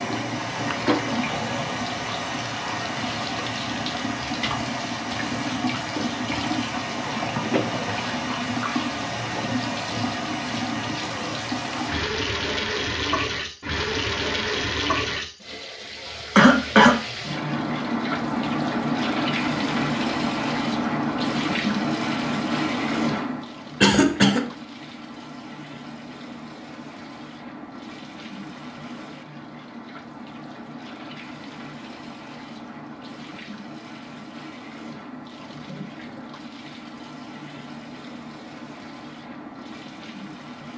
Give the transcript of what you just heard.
(no speech)